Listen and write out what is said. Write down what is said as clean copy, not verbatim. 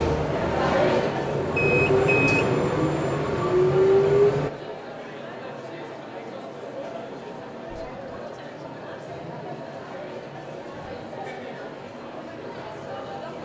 (no speech)